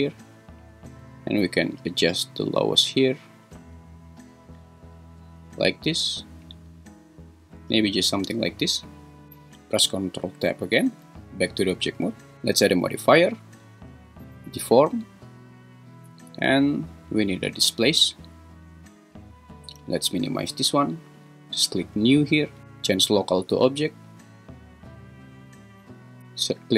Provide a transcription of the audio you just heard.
here, and we can adjust the lowest here like this, maybe just something like this. Press Ctrl Tab again, back to the object mode. Let's add a modifier, deform, and we need a displace. Let's minimize this one. Just click new here, change local to object, click